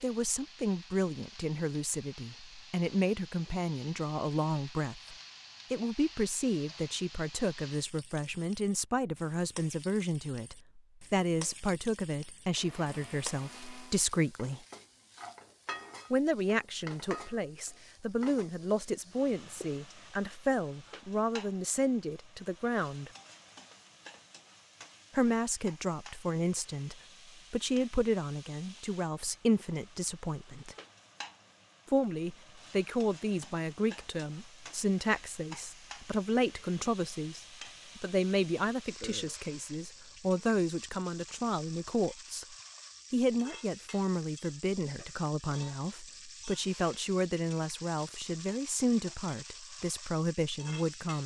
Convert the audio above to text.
There was something brilliant in her lucidity, and it made her companion draw a long breath. It will be perceived that she partook of this refreshment in spite of her husband's aversion to it. That is, partook of it, as she flattered herself, discreetly. When the reaction took place, the balloon had lost its buoyancy and fell rather than descended to the ground. Her mask had dropped for an instant, but she had put it on again, to Ralph's infinite disappointment. Formerly, they called these by a Greek term, syntaxes, but of late controversies, but they may be either fictitious cases or those which come under trial in the courts. He had not yet formally forbidden her to call upon Ralph, but she felt sure that unless Ralph should very soon depart, this prohibition would come.